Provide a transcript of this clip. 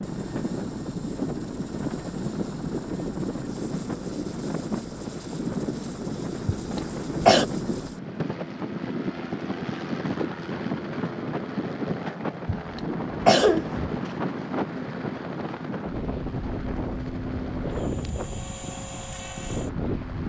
(no speech)